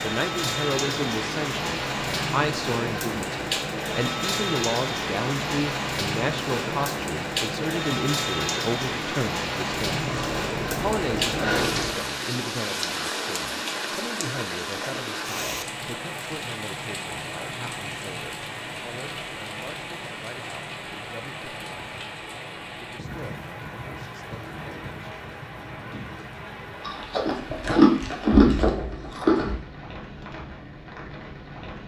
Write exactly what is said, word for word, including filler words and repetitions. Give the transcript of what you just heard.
The knightly heroism was central, high-soaring dignity, and even the laws of gallantry and national posture exerted an influence over the terms of the state. The Polonaise was a step in the development of the state. Coming behind me as I sat on this table, they kept short my meditation by a tap on the shoulder, followed and marched me to the right house to the double fifty line. It destroyed the most extensive